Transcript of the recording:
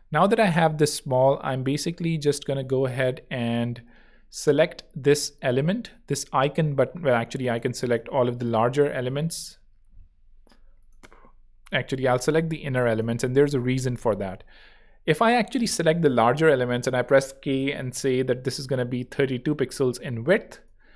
Now that I have this small, I'm basically just going to go ahead and select this element, this icon button. Well, actually I can select all of the larger elements. Actually, I'll select the inner elements, and there's a reason for that. If I actually select the larger elements and I press K and say that this is going to be 32 pixels in width,